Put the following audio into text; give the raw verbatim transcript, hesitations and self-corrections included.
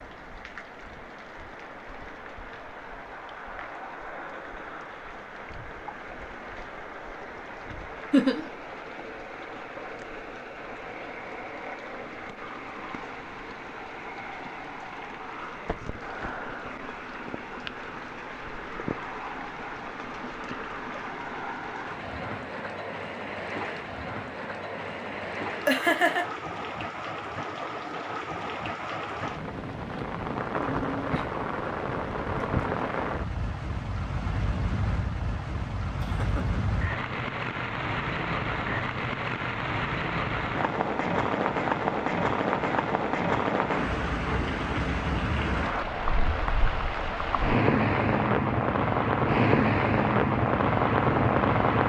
(no speech)